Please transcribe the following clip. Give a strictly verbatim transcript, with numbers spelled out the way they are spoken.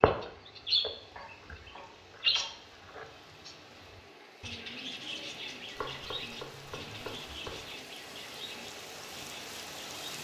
(no speech)